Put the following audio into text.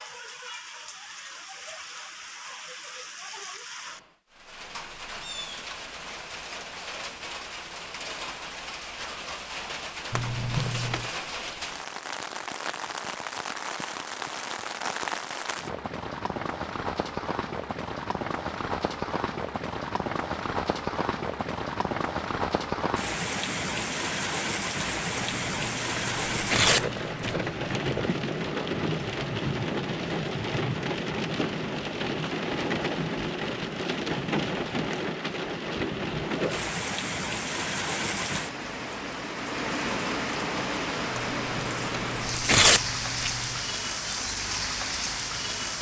(no speech)